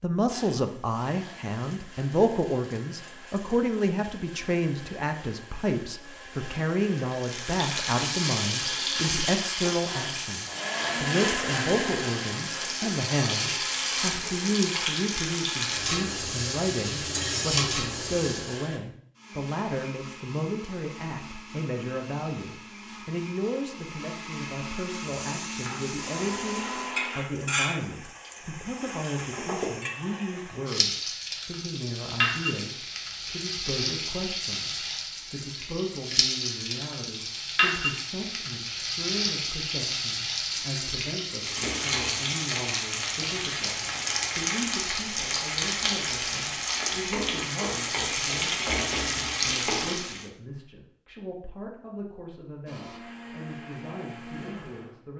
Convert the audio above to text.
The muscles of eye, hand, and vocal organs accordingly have to be trained to act as pipes for carrying knowledge back out of the mind into external action. The lips and vocal organs, and the hands, have to be used to reproduce in speech and writing what has been stowed away. The latter makes the momentary act a measure of value, and ignores the connection of our personal action with the energy of the environment. Because of our education, we use words, thinking they are ideas, to dispose of questions, the disposal being in reality simply such an obscuring of perception as prevents us from turning any longer to difficult. The needs of people away from a weapon is what would Martin say to the exercises and explosives of mischief. Actual part of the course of events and is designed to influence the